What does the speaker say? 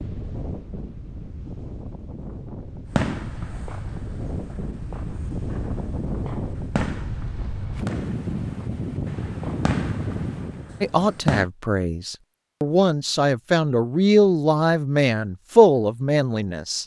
I ought to have praise. For once I have found a real live man full of manliness.